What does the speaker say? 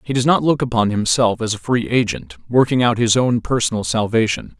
He does not look upon himself as a free agent, working out his own personal salvation.